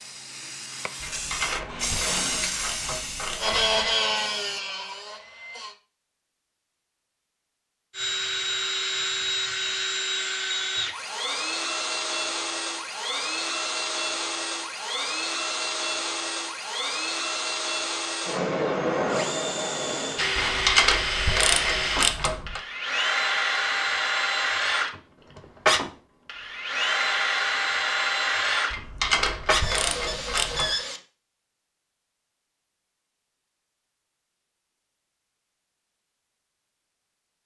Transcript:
(no speech)